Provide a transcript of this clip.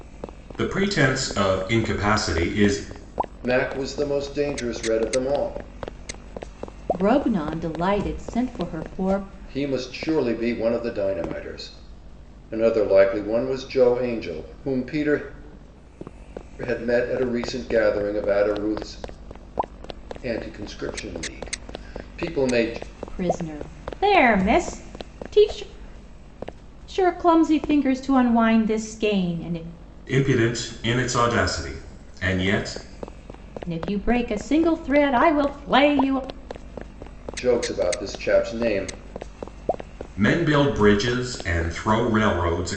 The pretense of incapacity is... Mac was the most dangerous red of them all. Grognon, delighted, sent for her for... He must surely be one of the dynamiters. Another likely one was Joe Angel, whom Peter had met at a recent gathering of Ada Ruth's Anti-Conscription League. People made... Prisoner. There, miss. Teach your clumsy fingers to unwind this skein, and if... Impudent in its audacity, and yet... And if you break a single thread, I will flay you... Jokes about this chap's name. Men build bridges and throw railroads